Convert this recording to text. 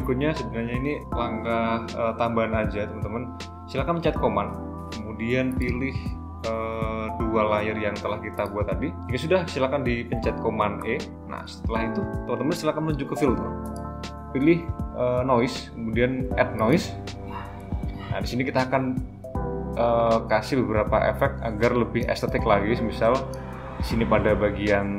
Berikutnya sebenarnya ini langkah tambahan aja teman-teman. Silakan mencet command, kemudian pilih 2 layer yang telah kita buat tadi. Jika sudah, silakan dipencet command E. Nah, setelah itu teman-teman silakan menuju ke filter, pilih noise, kemudian add noise. Nah, di sini kita akan kasih beberapa efek agar lebih estetik lagi. Misal di sini pada bagian